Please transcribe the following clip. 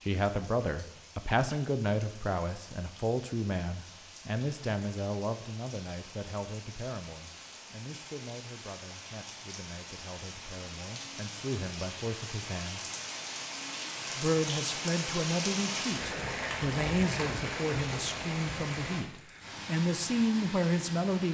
He hath a brother, a passing good knight of prowess, and a full true man. And this damosel loved another knight that held her to paramour. And this good knight her brother met with the knight that held her to paramour, and slew him by force of his hand. Burd has fled to another retreat, where the hazels afford him a screen from the heat, and the scene where his melody